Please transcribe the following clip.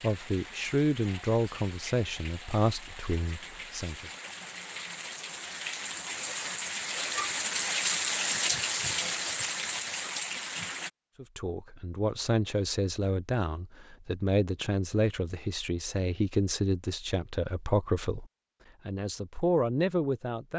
of the shrewd and droll conversation that passed between Sancho. Of talk and what Sancho says lower down that made the translator of the history say he considered this chapter apocryphal. And as the poor are never without